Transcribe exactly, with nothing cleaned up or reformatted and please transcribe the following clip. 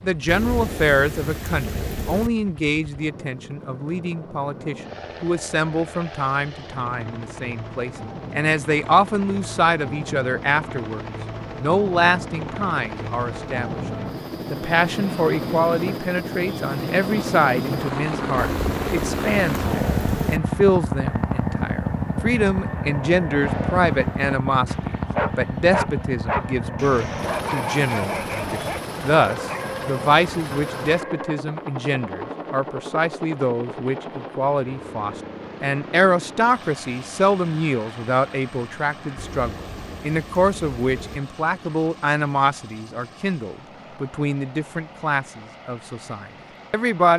The general affairs of a country only engage the attention of leading politicians, who assemble from time to time in the same places, and as they often lose sight of each other afterwards, no lasting ties are established. The passion for equality penetrates on every side into men's hearts, expands them, and fills them entirely. Freedom engenders private animosities, but despotism gives birth to general indifference. Thus, the vices which despotism engenders are precisely those which equality fosters. An aristocracy seldom yields without a protracted struggle, in the course of which implacable animosities are kindled between the different classes of society. Everybody